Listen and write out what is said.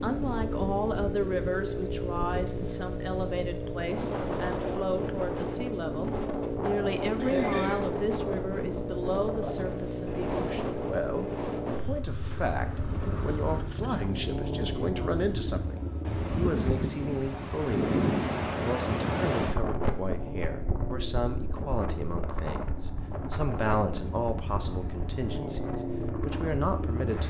Unlike all other rivers which rise in some elevated place and flow toward the sea level, nearly every mile of this river is below the surface of the ocean. Well, point of fact, when your flying ship is just going to run into something. He was an exceedingly holy man, almost entirely covered with white hair. There was some equality among things, some balance in all possible contingencies, which we are not permitted to